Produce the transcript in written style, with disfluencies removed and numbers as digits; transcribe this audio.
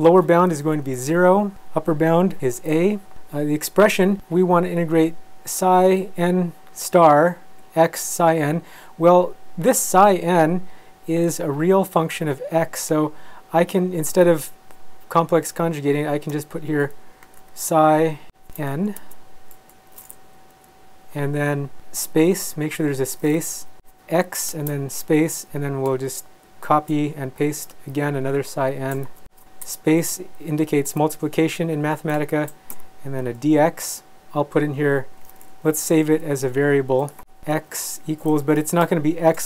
Lower bound is going to be 0, upper bound is a. The expression, we want to integrate psi n star x psi n. Well, this psi n is a real function of x, so I can, instead of complex conjugating, I can just put here psi n, and then space, make sure there's a space, x, and then space, and then we'll just copy and paste again another psi n. Space indicates multiplication in Mathematica, and then a dx. I'll put in here, let's save it as a variable, x equals, but it's not going to be x